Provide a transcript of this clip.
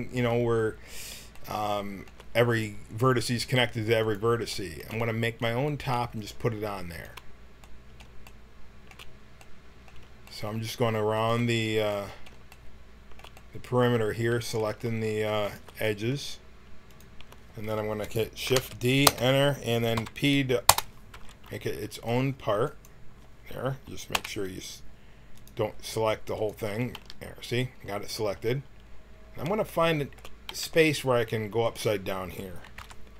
you know, where every vertex is connected to every vertex. I'm going to make my own top and just put it on there. So I'm just going around the perimeter here, selecting the edges, and then I'm going to hit Shift D, enter, and then P to make it its own part. There, just make sure you don't select the whole thing. There, see, got it selected. I'm going to find a space where I can go upside down here.